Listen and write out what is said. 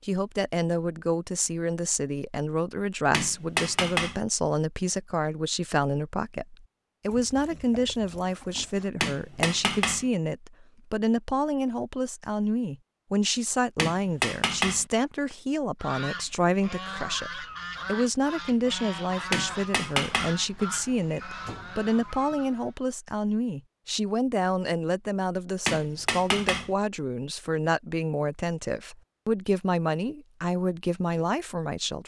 He hoped that Edna would go to see her in the city and wrote her address with the stub of a pencil on a piece of card which she found in her pocket. It was not a condition of life which fitted her, and she could see in it, but an appalling and hopeless ennui. When she saw it lying there, she stamped her heel upon it, striving to crush it. It was not a condition of life which fitted her, and she could see in it, but an appalling and hopeless ennui. She went down and let them out of the sun, scolding the quadroons for not being more attentive. I would give my money, I would give my life for my children.